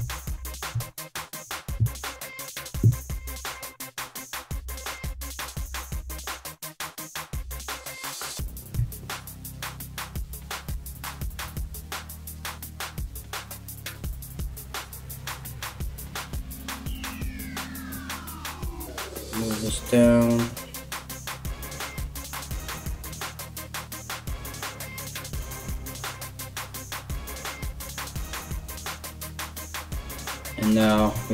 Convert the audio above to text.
Move this down. And now